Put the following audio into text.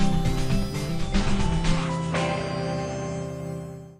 (no speech)